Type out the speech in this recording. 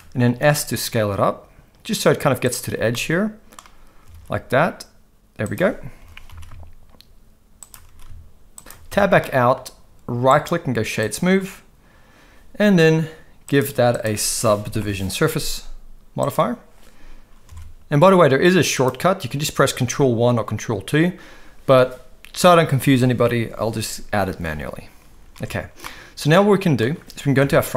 and then S to scale it up, just so it kind of gets to the edge here, like that. There we go. Tab back out, right click and go shade smooth, and then give that a subdivision surface modifier. And by the way, there is a shortcut. You can just press Ctrl+1 or Ctrl+2, but so I don't confuse anybody, I'll just add it manually. Okay, so now what we can do is we can go into our